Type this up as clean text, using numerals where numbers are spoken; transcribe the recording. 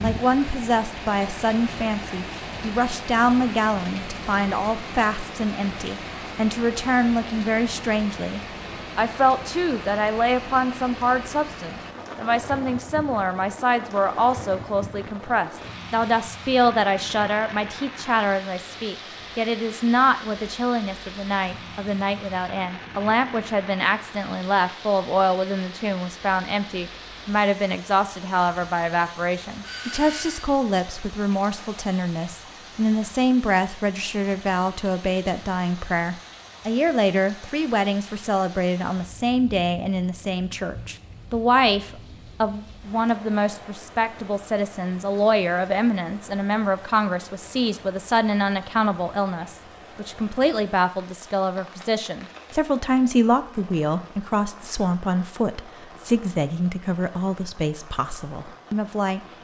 Like one possessed by a sudden fancy he rushed down the gallery, to find all fast and empty, and to return looking very strangely. I felt, too, that I lay upon some hard substance, that by something similar my sides were also closely compressed. Thou dost feel that I shudder, my teeth chatter as I speak, yet it is not with the chilliness of the night without end. A lamp which had been accidentally left full of oil within the tomb was found empty. It might have been exhausted, however, by evaporation. He touched his cold lips with remorseful tenderness, and in the same breath registered a vow to obey that dying prayer. A year later 3 weddings were celebrated on the same day and in the same church. The wife of one of the most respectable citizens, a lawyer of eminence and a member of Congress, was seized with a sudden and unaccountable illness, which completely baffled the skill of her physician. Several times he locked the wheel and crossed the swamp on foot, zigzagging to cover all the space possible. Of light